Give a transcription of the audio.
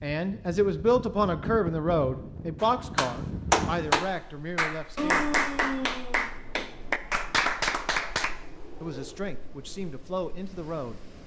And, as it was built upon a curve in the road, a boxcar, either wrecked or merely left standing. It was a strength which seemed to flow into the road